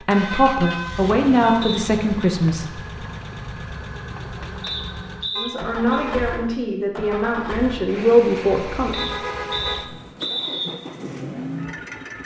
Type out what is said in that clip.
And Papa, away now for the second Christmas. Are not a guarantee that the amount mentioned will be forthcoming.